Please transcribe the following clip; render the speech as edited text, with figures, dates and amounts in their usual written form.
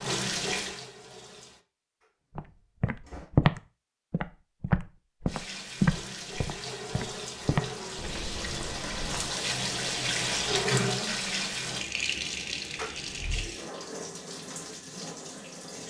(no speech)